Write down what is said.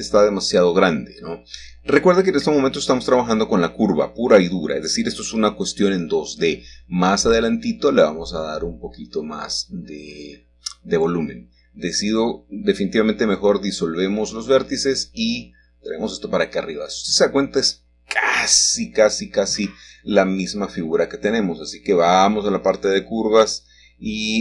está demasiado grande, ¿no? Recuerda que en este momento estamos trabajando con la curva pura y dura, es decir, esto es una cuestión en 2D. Más adelantito le vamos a dar un poquito más de volumen. Decido definitivamente mejor disolvemos los vértices y traemos esto para acá arriba. Si usted se da cuenta es casi la misma figura que tenemos, así que vamos a la parte de curvas y